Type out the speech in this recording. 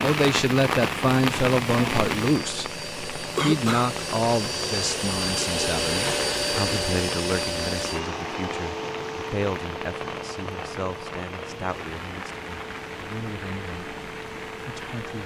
Oh, they should let that fine fellow Bonaparte loose. He'd knock all this nonsense out of me. Contemplated the lurking menaces of the future. He paled in an effort to see himself standing stoutly in the midst of it. Which country